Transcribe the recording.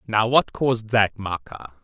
Now what caused that, Maka?